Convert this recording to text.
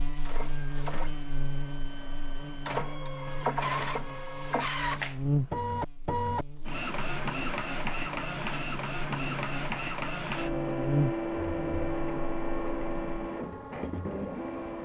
(no speech)